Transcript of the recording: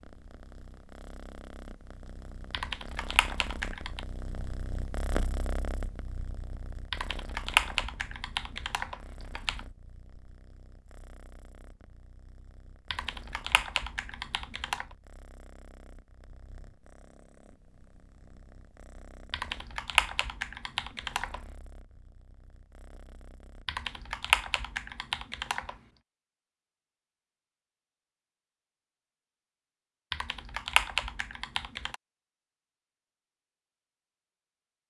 (no speech)